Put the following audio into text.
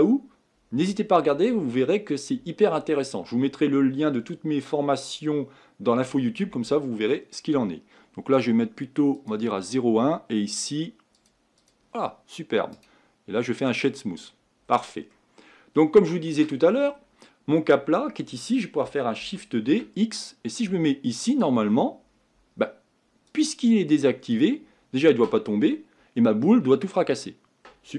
N'hésitez pas à regarder, vous verrez que c'est hyper intéressant. Je vous mettrai le lien de toutes mes formations dans l'info YouTube, comme ça vous verrez ce qu'il en est. Donc là, je vais mettre plutôt, on va dire à 0,1, et ici, voilà, superbe. Et là, je fais un shade smooth. Parfait. Donc comme je vous disais tout à l'heure, mon cap là, qui est ici, je vais pouvoir faire un Shift D, X, et si je me mets ici, normalement, puisqu'il est désactivé, déjà il ne doit pas tomber, et ma boule doit tout fracasser.